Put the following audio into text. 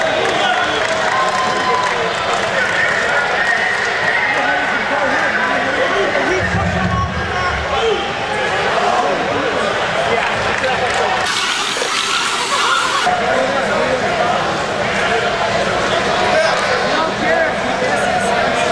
(no speech)